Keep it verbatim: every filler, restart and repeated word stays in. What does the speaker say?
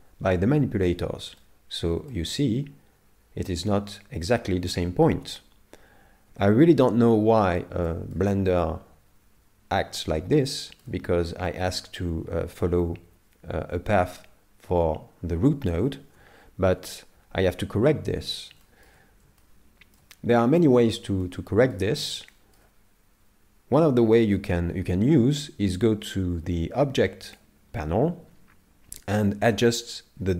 by the manipulators. So you see, it is not exactly the same point. I really don't know why uh, Blender acts like this, because I asked to uh, follow uh, a path for the root node, but I have to correct this. There are many ways to, to correct this. One of the ways you can, you can use is go to the object panel and adjust the